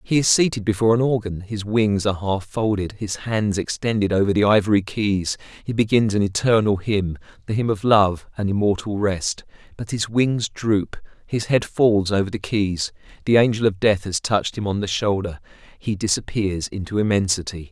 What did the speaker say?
He is seated before an organ. His wings are half folded, his hands extended over the ivory keys. He begins an eternal hymn, the hymn of love and immortal rest. But his wings droop. His head falls over the keys. The angel of death has touched him on the shoulder. He disappears into immensity.